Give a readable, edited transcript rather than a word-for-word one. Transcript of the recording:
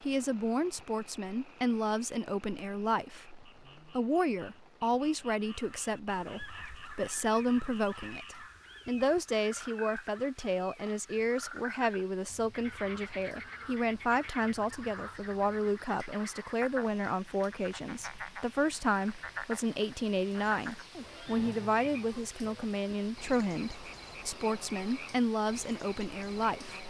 He is a born sportsman and loves an open-air life. A warrior, always ready to accept battle, but seldom provoking it. In those days, he wore a feathered tail, and his ears were heavy with a silken fringe of hair. He ran 5 times altogether for the Waterloo Cup and was declared the winner on 4 occasions. The first time was in 1889, when he divided with his kennel companion Trohind, sportsman, and loves an open-air life.